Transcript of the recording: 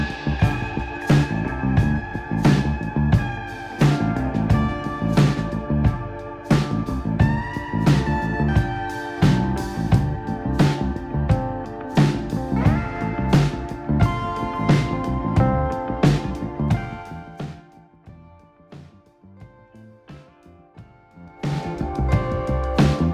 (no speech)